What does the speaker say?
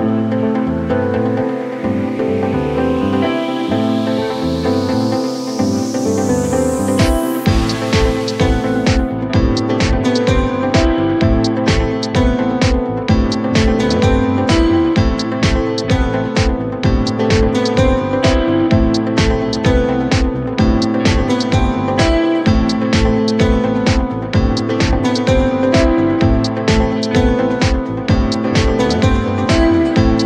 (no speech)